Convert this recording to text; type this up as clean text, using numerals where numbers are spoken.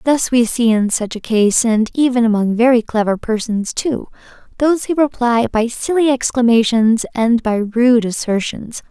Thus we see in such a case, and even among very clever persons too, those who reply by silly exclamations and by rude assertions,